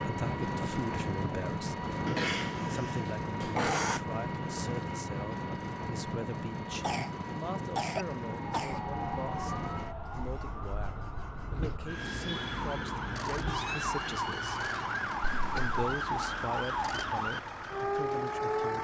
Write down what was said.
attack with the food from your barracks. Something like a police truck insert itself is weather beach. Master of ceremonies has one boss promoted well. Although Kate promised great facetiousness, and those who aspired upon it, the privilege of hearing